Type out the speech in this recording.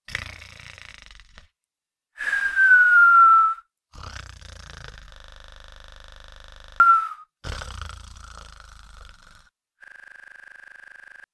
(no speech)